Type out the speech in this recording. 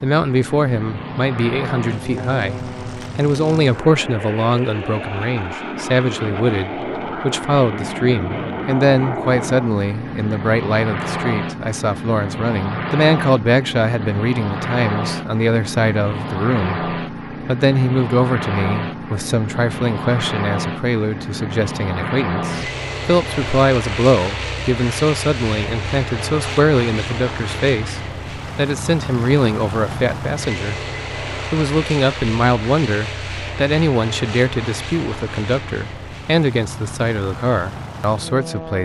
The mountain before him might be 800 feet high, and was only a portion of a long, unbroken range, savagely wooded, which followed the stream. And then, quite suddenly, in the bright light of the street, I saw Florence running. The man called Bagshaw had been reading the Times on the other side of the room, but then he moved over to me with some trifling question as a prelude to suggesting an acquaintance. Philip's reply was a blow, given so suddenly and planted so squarely in the conductor's face that it sent him reeling over a fat passenger, who was looking up in mild wonder that anyone should dare to dispute with a conductor, and against the side of the car, all sorts of places.